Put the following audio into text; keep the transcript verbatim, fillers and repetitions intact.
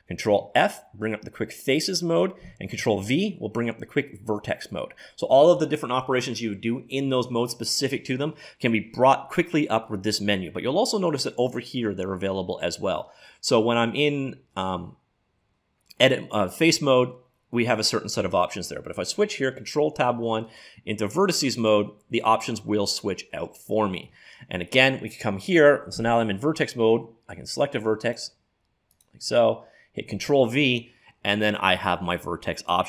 Control F, bring up the quick faces mode, and Control V will bring up the quick vertex mode. So all of the different operations you would do in those modes specific to them can be brought quickly up with this menu. But you'll also notice that over here they're available as well. So when I'm in um, edit uh, face mode, we have a certain set of options there. But if I switch here, Control Tab one into vertices mode, the options will switch out for me. And again, we can come here. So now I'm in vertex mode. I can select a vertex like so. Hit Control V, and then I have my vertex option.